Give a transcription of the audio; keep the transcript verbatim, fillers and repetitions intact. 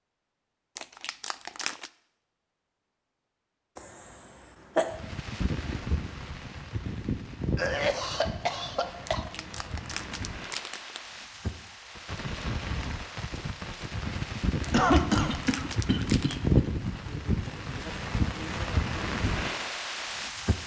(no speech)